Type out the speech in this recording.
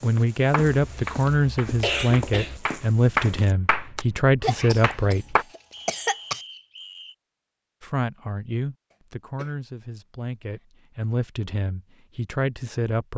When we gathered up the corners of his blanket and lifted him, he tried to sit upright. Front, aren't you? The corners of his blanket and lifted him. He tried to sit upright.